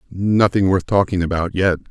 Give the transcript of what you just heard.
Nothing worth talking about yet.